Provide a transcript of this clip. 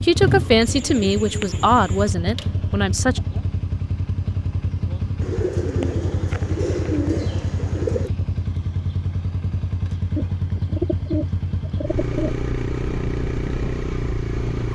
She took a fancy to me, which was odd, wasn't it? When I'm such...